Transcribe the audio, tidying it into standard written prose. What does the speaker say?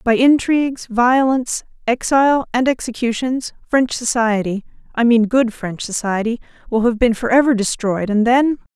By intrigues, violence, exile, and executions, French society, I mean good French society, will have been forever destroyed, and then